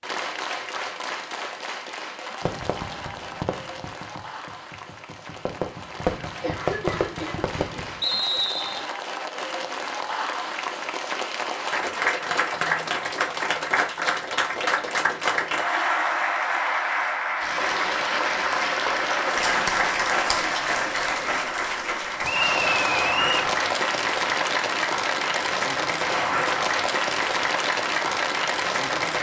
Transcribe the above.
(no speech)